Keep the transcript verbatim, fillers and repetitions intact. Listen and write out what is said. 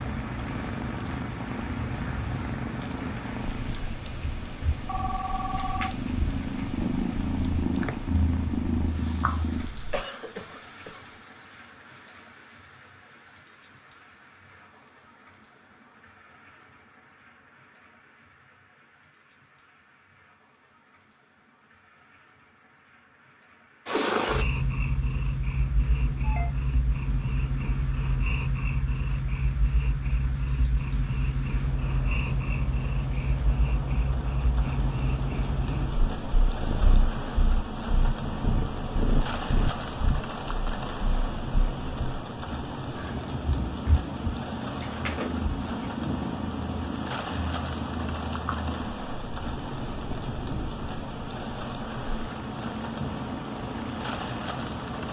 (no speech)